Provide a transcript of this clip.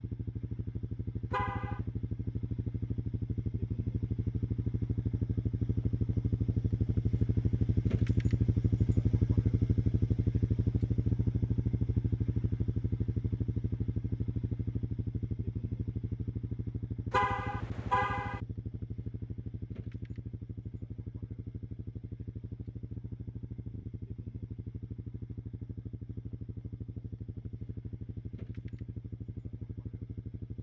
(no speech)